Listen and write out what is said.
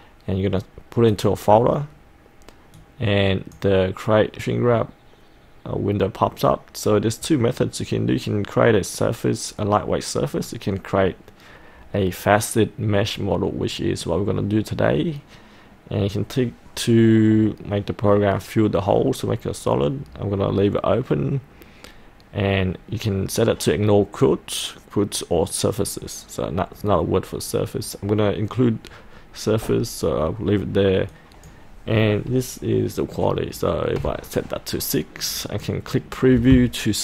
and you're gonna put it into a folder, and the create shrink wrap window pops up. So there's two methods you can do. You can create a surface, a lightweight surface. You can create a facet mesh model, which is what we're going to do today. And you can take to make the program fill the holes to make it solid. I'm going to leave it open, and you can set it to ignore quotes or surfaces. So that's not a word for surface. I'm going to include surface, so I'll leave it there. And this is the quality. So if I set that to 6, I can click preview to